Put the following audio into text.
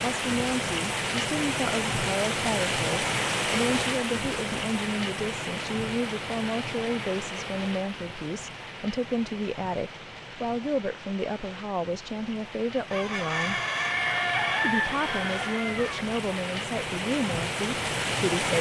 Oscar Nancy, she soon felt like a scarlet caterpillar, and when she heard the hoot of the engine in the distance, she removed the 4 mortuary vases from the mantelpiece and took them to the attic, while Gilbert from the upper hall was chanting a favorite old line. "To be Topham is the only rich nobleman in sight for you, Nancy," Kitty said